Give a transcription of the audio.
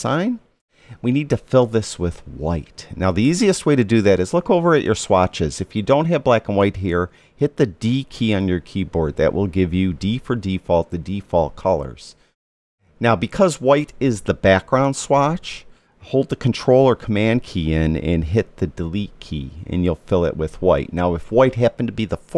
sign. We need to fill this with white. Now the easiest way to do that is look over at your swatches. If you don't have black and white here, hit the D key on your keyboard. That will give you D for default, the default colors. Now because white is the background swatch, hold the Control or Command key in and hit the delete key and you'll fill it with white. Now if white happened to be the